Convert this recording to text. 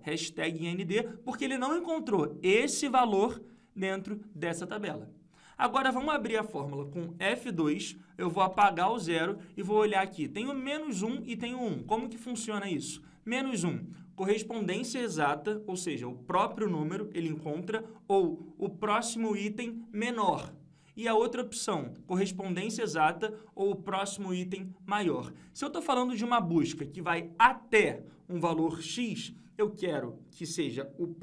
hashtag IND, porque ele não encontrou esse valor dentro dessa tabela. Agora, vamos abrir a fórmula com F2, eu vou apagar o 0 e vou olhar aqui. Tem o menos 1 e tem o 1. Como que funciona isso? Menos 1, correspondência exata, ou seja, o próprio número ele encontra, ou o próximo item menor. E a outra opção, correspondência exata ou o próximo item maior. Se eu estou falando de uma busca que vai até um valor X, eu quero que seja o